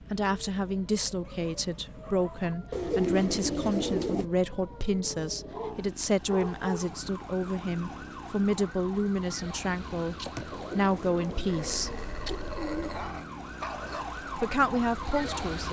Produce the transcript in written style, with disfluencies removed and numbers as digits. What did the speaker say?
and after having dislocated, broken, and rent his conscience with red-hot pincers, it had said to him as it stood over him, formidable, luminous, and tranquil, "Now go in peace." "But can't we have post horses?"